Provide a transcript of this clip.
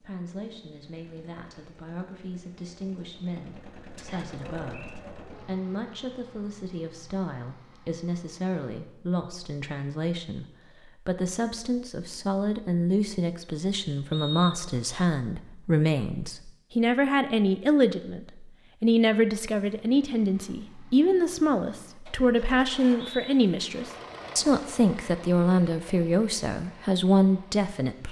Translation is mainly that of the biographies of distinguished men cited above, and much of the felicity of style is necessarily lost in translation, but the substance of solid and lucid exposition from a master's hand remains. He never had any illegitimate, and he never discovered any tendency, even the smallest, toward a passion for any mistress. Let's not think that the Orlando Furioso has one definite